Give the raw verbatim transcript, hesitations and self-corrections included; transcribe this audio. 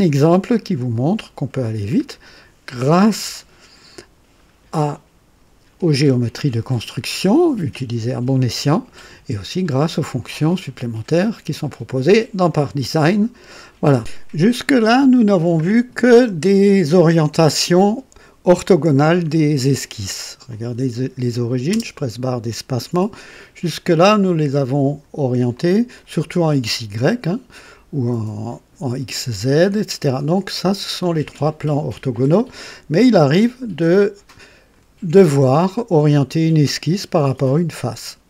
Exemple qui vous montre qu'on peut aller vite grâce à, aux géométries de construction utilisées à bon escient et aussi grâce aux fonctions supplémentaires qui sont proposées dans PartDesign. Voilà. Jusque-là, nous n'avons vu que des orientations orthogonales des esquisses. Regardez les origines, je presse barre d'espacement. Jusque-là, nous les avons orientées, surtout en X Y, hein, ou en, en X Z, et cetera. Donc ça, ce sont les trois plans orthogonaux. Mais il arrive de devoir orienter une esquisse par rapport à une face.